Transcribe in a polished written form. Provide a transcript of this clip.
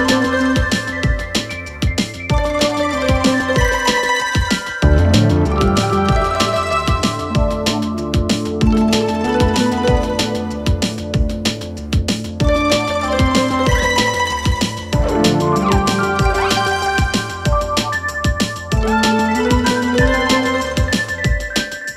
(no speech)